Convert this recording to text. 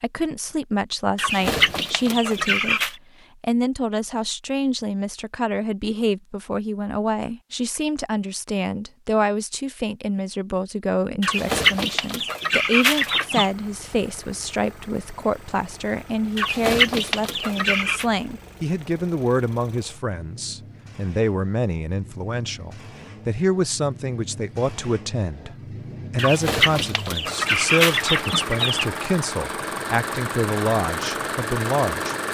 I couldn't sleep much last night," she hesitated, and then told us how strangely Mr. Cutter had behaved before he went away. She seemed to understand, though I was too faint and miserable to go into explanations. The agent said his face was striped with court plaster, and he carried his left hand in a sling. He had given the word among his friends, and they were many and influential, that here was something which they ought to attend, and as a consequence, the sale of tickets by Mr. Kinsel, acting for the lodge, had been large.